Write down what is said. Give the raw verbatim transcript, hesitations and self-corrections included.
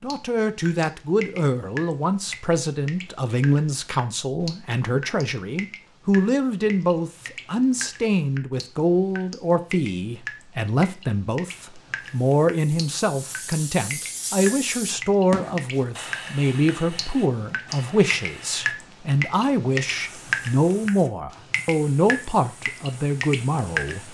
Daughter to that good Earl, once President of England's Council and her Treasury, who lived in both unstained with gold or fee, and left them both more in himself content, I wish her store of worth may leave her poor of wishes, and I wish no more, oh no part of their good morrow